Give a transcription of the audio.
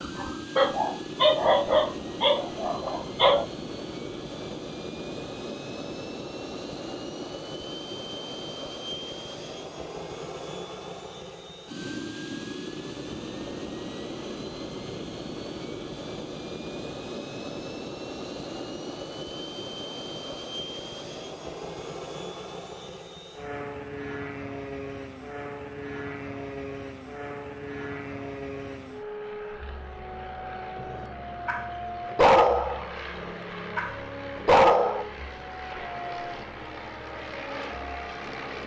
(no speech)